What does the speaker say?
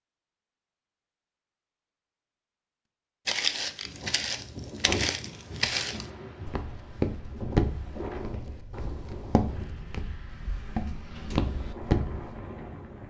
(no speech)